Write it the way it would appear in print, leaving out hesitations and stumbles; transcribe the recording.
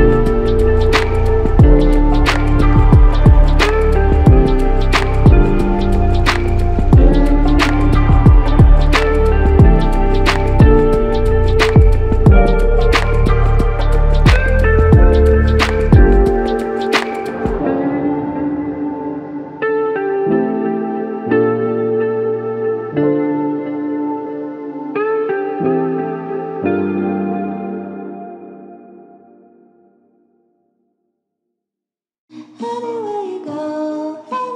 Anywhere you go.